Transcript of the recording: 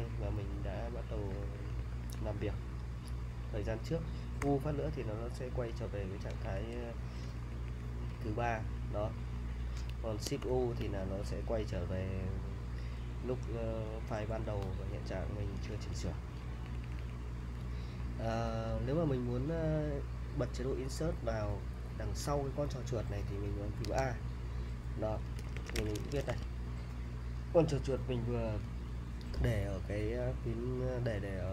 mà mình đã bắt đầu làm việc thời gian trước. Phát nữa thì nó sẽ quay trở về cái trạng thái thứ 3 đó. Còn Shift U thì là nó sẽ quay trở về lúc file ban đầu và hiện trạng mình chưa chỉnh sửa. Nếu mà mình muốn bật chế độ Insert vào đằng sau cái con trò chuột này thì mình bấm phím A đó, thì mình biết này, con trò chuột mình vừa để ở cái phím để ở